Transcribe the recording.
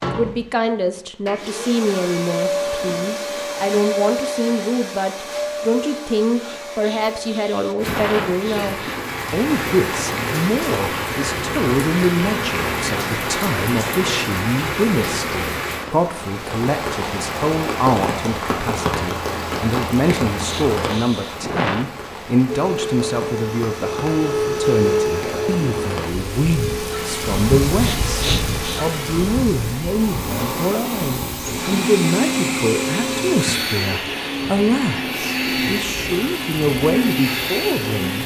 It would be kindest not to see me anymore, please. I don't want to seem rude, but don't you think perhaps you had almost better go now? All this and more is told in the legends at the time of the Qin dynasty. Godfrey collected his whole art and capacity, and augmenting his score to number 10, indulged himself with a view of the whole fraternity. Evil winds from the west are blowing over our eyes, and the magical atmosphere, alas, is shrinking away before them.